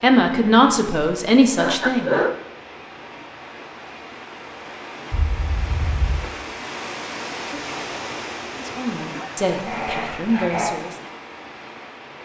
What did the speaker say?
Emma could not suppose any such thing. "It's only," said Catherine very seriously.